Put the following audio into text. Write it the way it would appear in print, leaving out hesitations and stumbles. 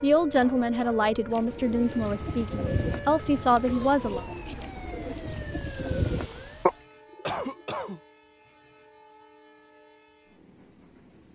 The old gentleman had alighted while Mr. Dinsmore was speaking. Elsie saw that he was alone.